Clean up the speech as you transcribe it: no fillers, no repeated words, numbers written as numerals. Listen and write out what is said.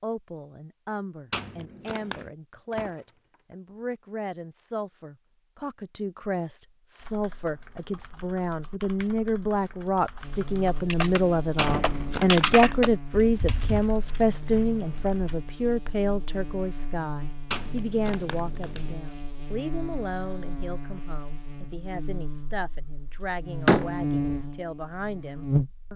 opal and umber and amber and claret and brick red and sulphur, cockatoo crest, sulphur against brown, with a nigger black rock sticking up in the middle of it all, and a decorative frieze of camels festooning in front of a pure pale turquoise sky. He began to walk up and down. Leave him alone and he'll come home, if he has any stuff in him dragging or wagging his tail behind him.